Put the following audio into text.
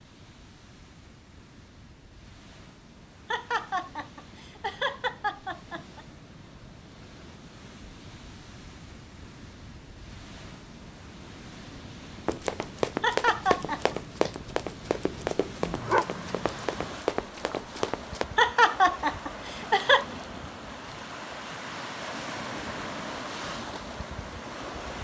(no speech)